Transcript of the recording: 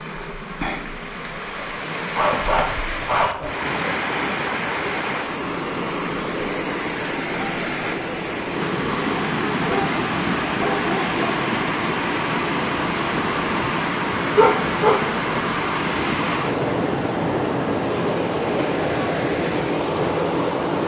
(no speech)